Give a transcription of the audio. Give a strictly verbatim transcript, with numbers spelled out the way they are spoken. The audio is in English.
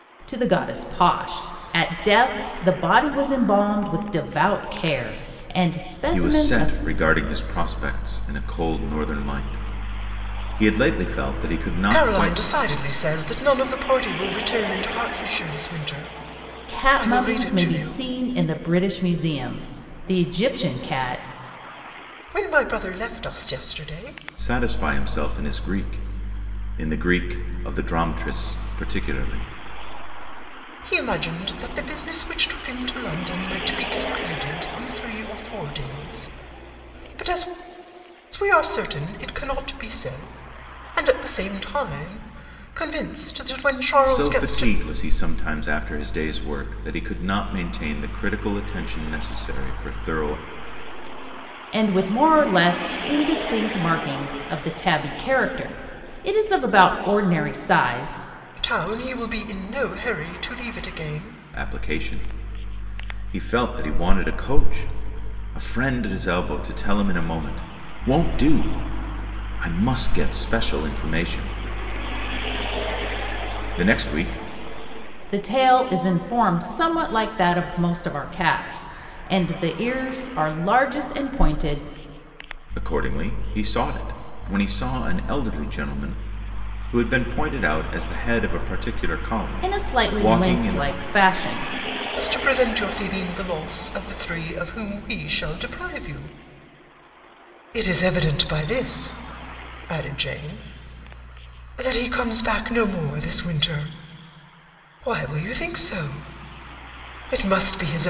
To the goddess Pasht, at death the body was embalmed with devout care, and specimens He was set of... regarding his prospects in a cold northern light. He had lately felt that he could not Caroline quite... decidedly says that none of the party will return to Hertfordshire this winter. Cat mummies may be you. seen in the British Museum. The Egyptian cat... When my brother left us yesterday... Satisfy himself in his Greek. In the Greek of the Dramatists particularly. He imagined that the business which took him to London might be concluded in three or four days. But as, as we are certain it cannot be so, and at the same time convinced that when Charles so gets to... So fatigued was he sometimes after his day's work that he could not maintain the critical attention necessary for thorough... And with more or less indistinct markings of the tabby character. It is of about ordinary size. Town, he will be in no hurry to leave it again. Application. He felt that he wanted a coach, a friend at his elbow to tell him in a moment, "Won't do. I must get special information." The next week, the tail is in form somewhat like that of most of our cats, and the ears are largest and pointed. Accordingly, he sought it when he saw an elderly gentleman who had been pointed out as the head of a particular college, in a slightly lynx-like fashion, as to prevent your feeling the loss of the three of whom we shall deprive you. It is evident by this, added Jane, that he comes back no more this winter. Why will you think so? It must be his